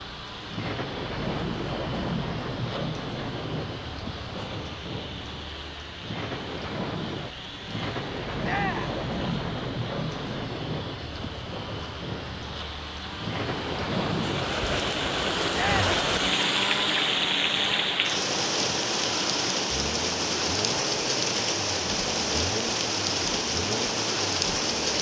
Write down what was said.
(no speech)